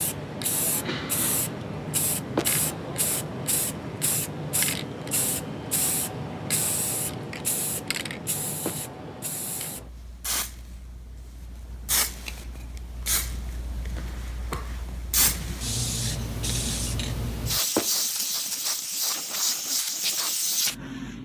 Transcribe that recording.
(no speech)